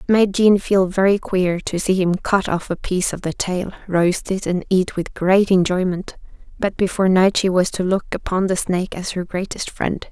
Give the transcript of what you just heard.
made Jean feel very queer to see him cut off a piece of the tail, roast it and eat with great enjoyment. But before night she was to look upon the snake as her greatest friend.